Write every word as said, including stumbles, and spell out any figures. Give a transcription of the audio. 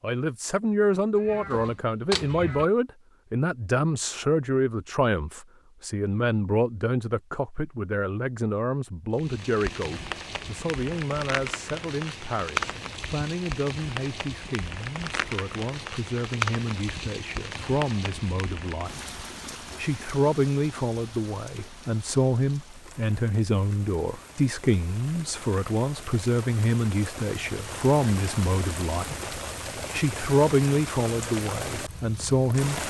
I lived seven years underwater on account of it in my boyhood, in that damn surgery of the Triumph, seeing men brought down to the cockpit with their legs and arms blown to Jericho. And so the young man has settled in Paris, planning a dozen hasty schemes for at once preserving him and Eustacia from this mode of life. She throbbingly followed the way, and saw him enter his own door. Hasty schemes for at once preserving him and Eustacia from this mode of life. She throbbingly followed the way, and saw him